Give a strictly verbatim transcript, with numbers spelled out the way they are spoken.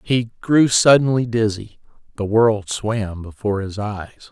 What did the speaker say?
He grew suddenly dizzy. The world swam before his eyes.